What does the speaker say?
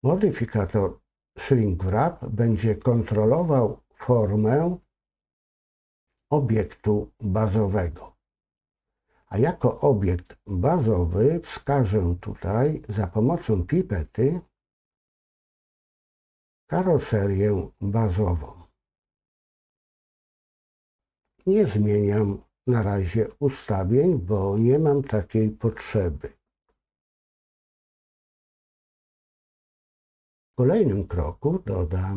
Modyfikator shrink-wrap będzie kontrolował formę obiektu bazowego. A jako obiekt bazowy wskażę tutaj za pomocą pipety karoserię bazową. Nie zmieniam na razie ustawień, bo nie mam takiej potrzeby. W kolejnym kroku dodam